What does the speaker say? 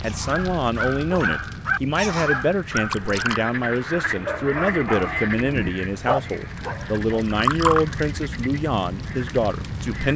Had San Juan only known it, he might have had a better chance of breaking down my resistance through another bit of femininity in his household, the little 9-year-old Princess Lu Yan, his daughter.